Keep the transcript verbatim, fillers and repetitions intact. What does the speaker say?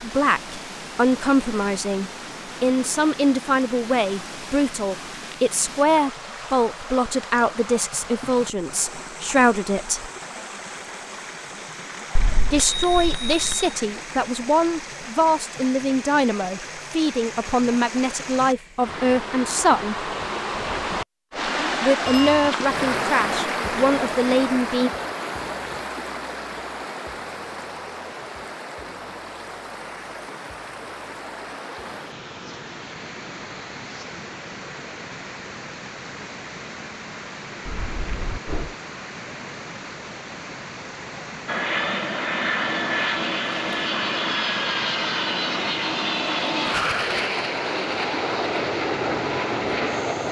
Black, uncompromising, in some indefinable way, brutal, its square bulk blotted out the disk's effulgence, shrouded it. Destroy this city that was one vast and living dynamo, feeding upon the magnetic life of Earth and Sun. With a nerve-wracking crash, one of the laden beams